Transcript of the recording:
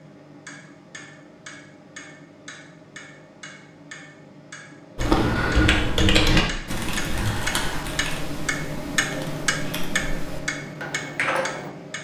(no speech)